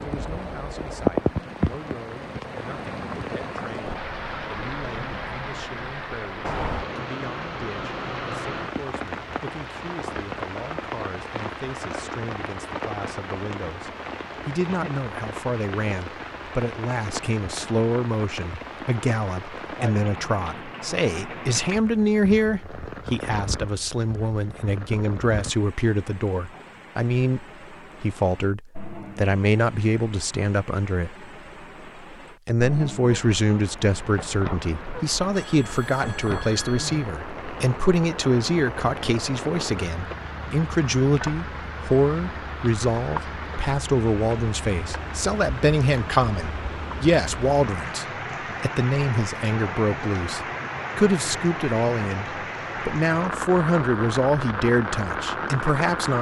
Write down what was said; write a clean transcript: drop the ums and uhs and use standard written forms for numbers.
There was no house in sight, no road, and nothing but the dead train, the new land between the shimmering prairies, and beyond the ditch, the city horsemen, looking curiously at the long cars and the faces strained against the glass of the windows. He did not know how far they ran, but at last came a slower motion, a gallop, and then a trot. "Say, is Hamden near here?" he asked of a slim woman in a gingham dress who appeared at the door. "I mean," he faltered, "that I may not be able to stand up under it." And then his voice resumed its desperate certainty. He saw that he had forgotten to replace the receiver, and putting it to his ear caught Casey's voice again. Incredulity, horror, resolve passed over Waldron's face. "Sell that Benningham Common." "Yes, Waldron's." At the name his anger broke loose. Could have scooped it all in, but now 400 was all he dared touch, and perhaps not